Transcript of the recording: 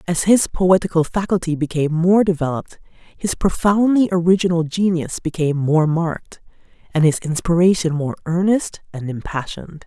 As his poetical faculty became more developed, his profoundly original genius became more marked, and his inspiration more earnest and impassioned.